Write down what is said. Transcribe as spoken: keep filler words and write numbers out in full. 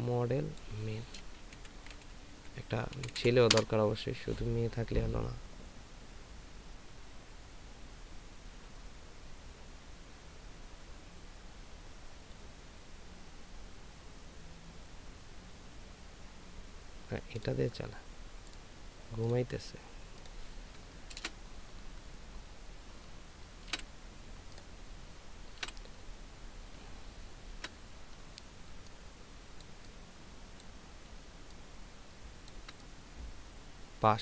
Model মেয়ে, একটা ছেলেও দরকার অবশ্যই, শুধু মেয়ে থাকলে হলো না। এটা দিয়ে চালা, ঘুমাইতেছে। পাস